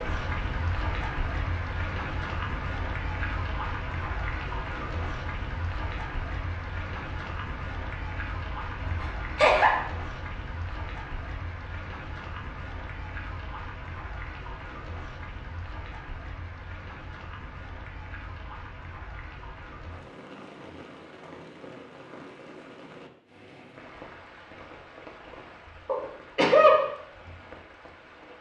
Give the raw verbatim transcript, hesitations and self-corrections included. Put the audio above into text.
(no speech)